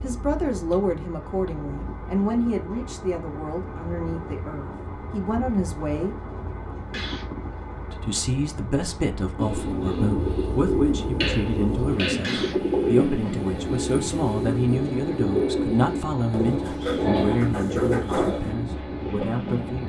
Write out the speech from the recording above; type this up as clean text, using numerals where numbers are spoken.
His brothers lowered him accordingly, and when he had reached the other world underneath the earth, he went on his way to seize the best bit of offal or bone, with which he retreated into a recess, the opening to which was so small that he knew the other dogs could not follow him into it, and where Manjula was repairs without the fear.